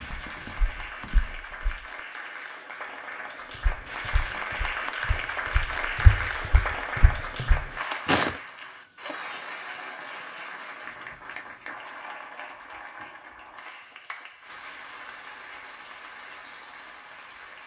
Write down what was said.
(no speech)